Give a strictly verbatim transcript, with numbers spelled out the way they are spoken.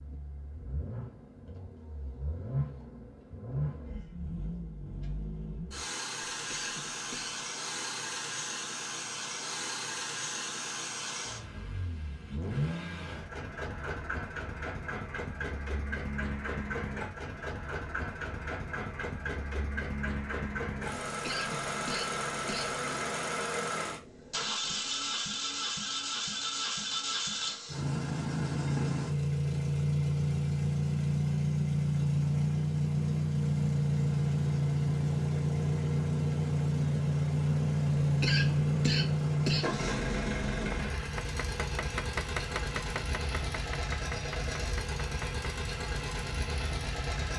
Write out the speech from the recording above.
(no speech)